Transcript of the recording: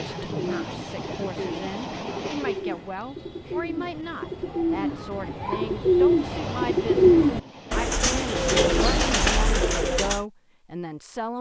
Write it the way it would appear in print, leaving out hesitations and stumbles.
to nurse sick horses in. He might get well, or he might not. That sort of thing don't suit my business. My plan is to work as long as I go, and then sell them